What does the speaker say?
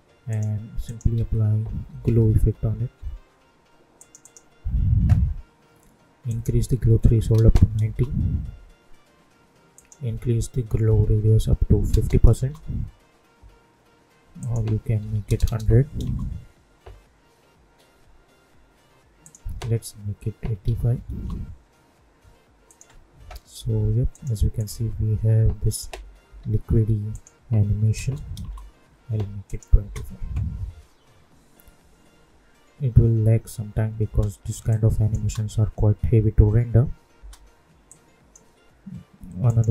and simply apply glow effect on it. Increase the glow threshold up to 90. Increase the glow radius up to 50%, or you can make it 100. Let's make it 85. So yep, as we can see, we have this liquidy animation. I'll make it 25. It will lag some time because this kind of animations are quite heavy to render. Another